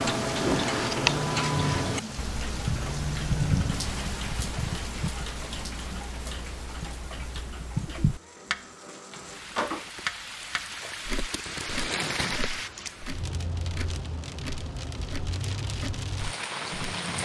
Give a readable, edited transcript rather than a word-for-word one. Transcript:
(no speech)